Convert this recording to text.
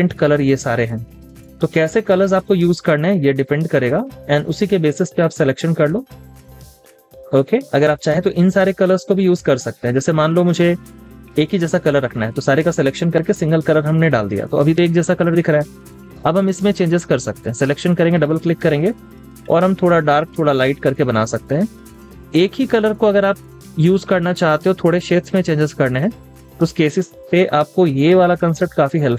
Colour ये सारे हैं। तो कैसे कलर्स आपको यूज करने हैं ये डिपेंड करेगा एंड उसी के बेसिस पे आप सिलेक्शन कर लो। ओके, अगर आप चाहें तो इन सारे कलर्स को भी यूज कर सकते हैं। जैसे मान लो मुझे एक ही जैसा कलर रखना है तो सारे का सिलेक्शन करके सिंगल कलर हमने डाल दिया, तो अभी तो एक जैसा कलर दिख रहा है। अब हम इसमें चेंजेस कर सकते हैं, सिलेक्शन करेंगे, डबल क्लिक करेंगे और हम थोड़ा डार्क थोड़ा लाइट करके बना सकते हैं। एक ही कलर को अगर आप यूज करना चाहते हो, थोड़े शेड्स में चेंजेस करने हैं, तो उस केसेस पे आपको ये वाला कंसेप्ट काफी हेल्प